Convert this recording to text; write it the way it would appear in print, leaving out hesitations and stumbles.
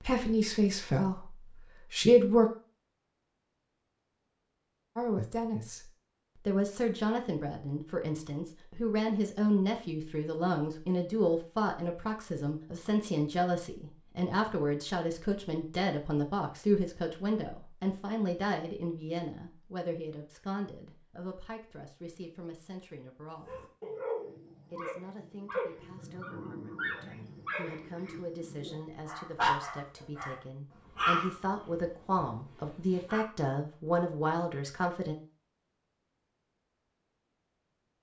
Heffany's face fell. She had worked hard with Dennis. There was Sir Jonathan Brandon, for instance, who ran his own nephew through the lungs in a duel fought in a paroxysm of sentient jealousy, and afterwards shot his coachman dead upon the box through his coach window, and finally died in Vienna, whether he had absconded, of a pike thrust received from a sentry in a brawl. It is not a thing to be passed over, murmured the attorney, who had come to a decision as to the first step to be taken, and he thought with a qualm of the effect of one of Wilder's confident